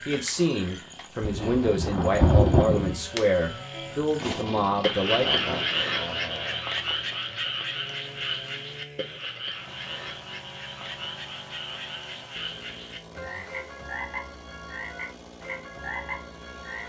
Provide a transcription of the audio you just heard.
He had seen, from his windows in Whitehall, Parliament Square, filled with the mob, the like